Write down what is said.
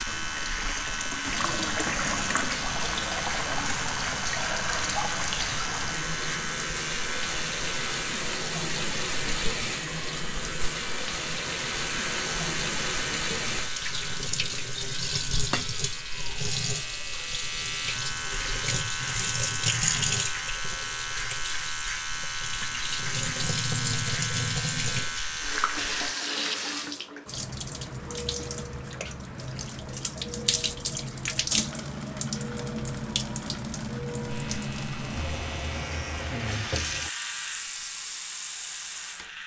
(no speech)